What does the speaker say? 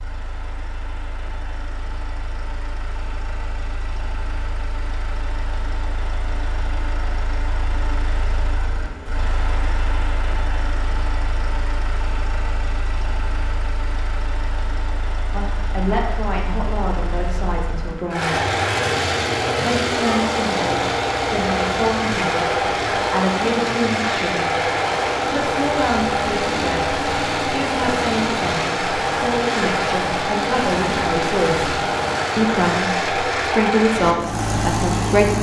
And left, right, hot lard on both sides until brown. Take the brown cinnamon, then have a full container, add a tablespoon of sugar. Put small rounds of toasted bread, 2 cups of butter, pour the mixture, and cover with curry sauce. Deep fry, sprinkle with salt, pepper, grated